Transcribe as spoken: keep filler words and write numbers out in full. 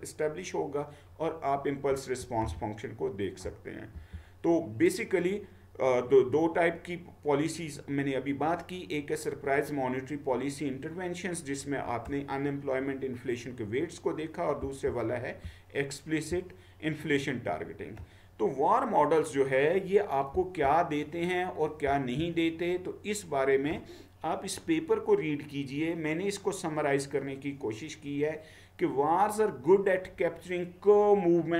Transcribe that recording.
Establish होगा और आप इम्पल्स रिस्पॉन्स फंक्शन को देख सकते हैं। तो बेसिकली दो दो टाइप की पॉलिसीज़ मैंने अभी बात की। एक है सरप्राइज मॉनेटरी पॉलिसी इंटरवेंशंस, जिसमें आपने अनएम्प्लॉयमेंट इन्फ्लेशन के वेट्स को देखा, और दूसरे वाला है एक्सप्लिसिट इन्फ्लेशन टारगेटिंग। तो वार मॉडल्स जो है ये आपको क्या देते हैं और क्या नहीं देते, तो इस बारे में आप इस पेपर को रीड कीजिए। मैंने इसको समराइज करने की कोशिश की है कि wars are good at capturing curve movement